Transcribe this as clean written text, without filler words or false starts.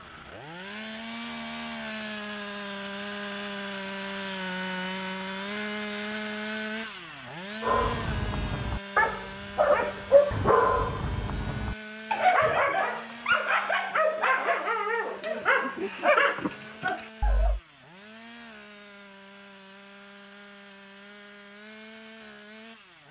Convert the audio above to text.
(no speech)